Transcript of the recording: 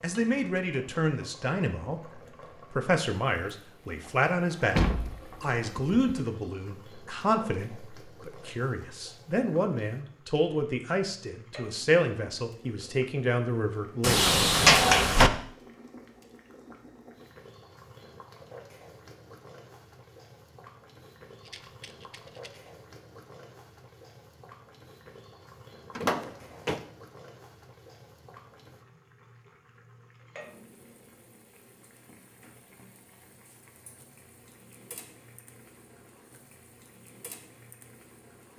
As they made ready to turn this dynamo, Professor Myers lay flat on his back, eyes glued to the balloon, confident but curious. Then one man told what the ice did to a sailing vessel he was taking down the river later.